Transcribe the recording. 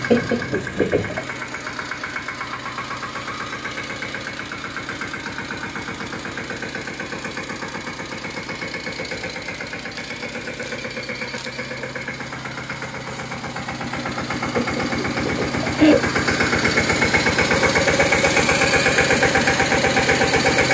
(no speech)